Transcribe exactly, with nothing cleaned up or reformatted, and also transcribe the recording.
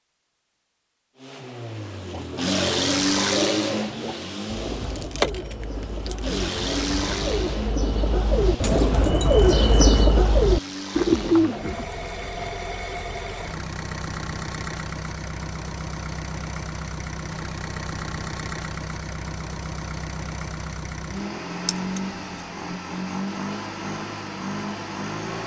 (no speech)